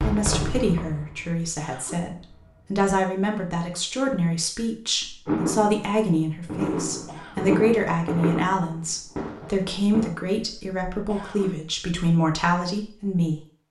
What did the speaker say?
I must pity her, Teresa had said, and as I remembered that extraordinary speech and saw the agony in her face and the greater agony in Alan's, there came the great irreparable cleavage between mortality and me.